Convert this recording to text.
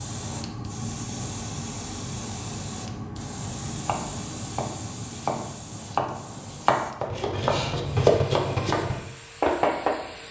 (no speech)